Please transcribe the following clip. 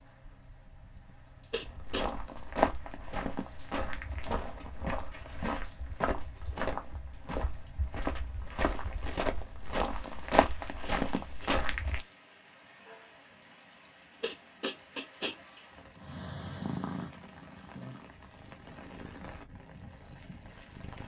(no speech)